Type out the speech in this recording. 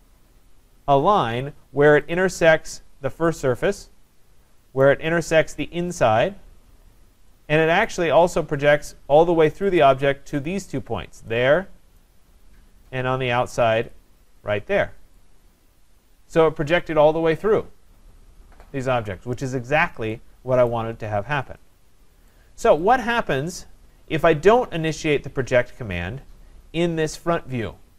a line where it intersects the first surface, where it intersects the inside, and it actually also projects all the way through the object to these 2 points, there and on the outside right there. So it projected all the way through these objects, which is exactly what I wanted to have happen. So what happens if I don't initiate the project command in this front view?